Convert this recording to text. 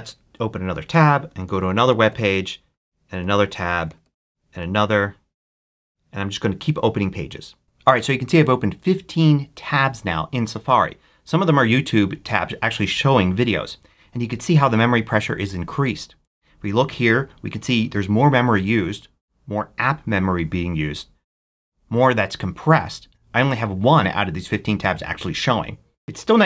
Let's open another tab and go to another web page and another tab and another. And I'm just going to keep opening pages. Alright, so you can see I've opened 15 tabs now in Safari. Some of them are YouTube tabs actually showing videos. And you can see how the memory pressure is increased. If we look here, we can see there's more memory used, more app memory being used, more that's compressed. I only have one out of these 15 tabs actually showing. It's still